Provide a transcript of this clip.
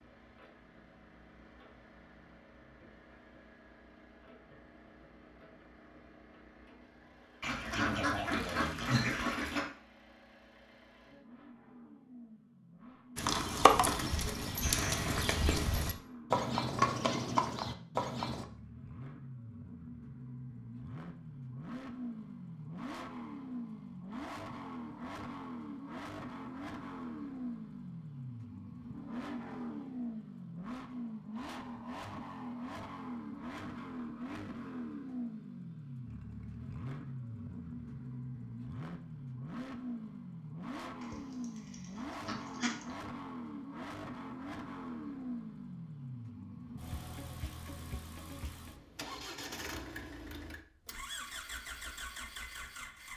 (no speech)